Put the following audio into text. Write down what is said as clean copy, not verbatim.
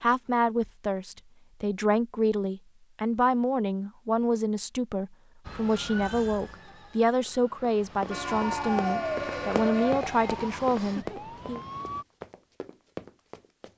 Half mad with thirst, they drank greedily, and by morning one was in a stupor from which he never woke, the other so crazed by the strong stimulant that when Emil tried to control him, he